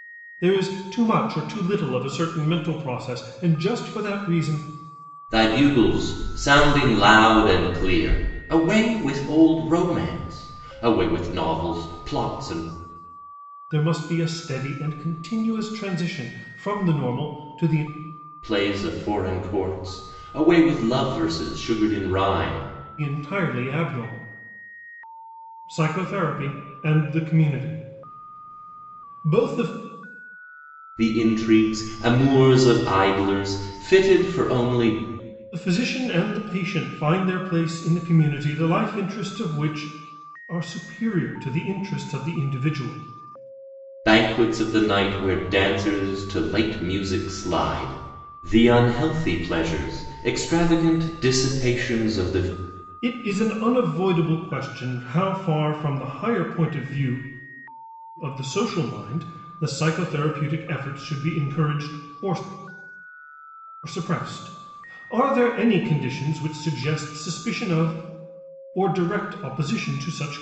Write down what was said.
There is too much or too little of a certain mental process, and just for that reason... Thy bugles, sounding loud and clear, away with old romance, away with novels, plots, and... There must be a steady and continuous transition from the normal to the... plays of foreign courts, away with love verses sugared in rhyme. The entirely abnormal. Psychotherapy and the community. Both the intrigues, amours of idlers, fitted for only... The physician and the patient find their place in the community, the life interests of which are superior to the interests of the individual. Banquets of the night where dancers to late music slide. The unhealthy pleasures, extravagant dissipations of the... It is an unavoidable question how far from the higher point of view of the social mind the psychotherapeutic efforts should be encouraged or suppressed. Are there any conditions which suggest suspicion of or direct opposition to such